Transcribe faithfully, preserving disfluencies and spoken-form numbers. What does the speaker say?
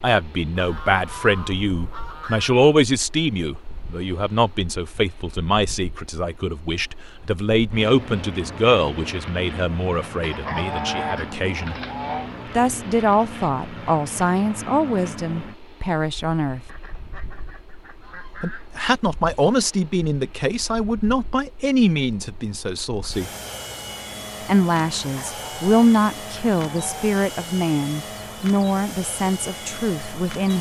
I have been no bad friend to you, and I shall always esteem you, though you have not been so faithful to my secret as I could have wished, and have laid me open to this girl, which has made her more afraid of me than she had occasion. Thus did all thought, all science, all wisdom perish on earth. And had not my honesty been in the case, I would not by any means have been so saucy. And lashes will not kill the spirit of man, nor the sense of truth within him.